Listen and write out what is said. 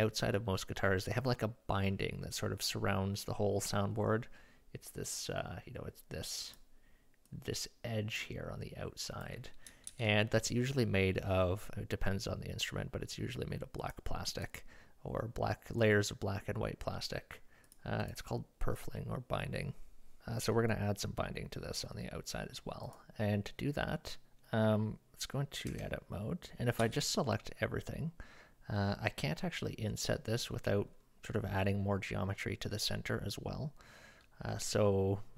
outside of most guitars, they have like a binding that sort of surrounds the whole soundboard. It's this, it's this edge here on the outside. And that's usually made of, it depends on the instrument, but it's usually made of black plastic or black layers of black and white plastic. It's called purfling or binding. So we're going to add some binding to this on the outside as well. And to do that, let's go into edit mode. And if I just select everything, I can't actually inset this without sort of adding more geometry to the center as well. So